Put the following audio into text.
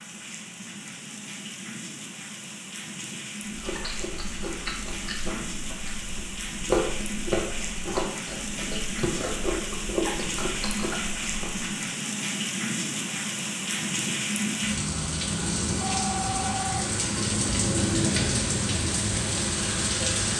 (no speech)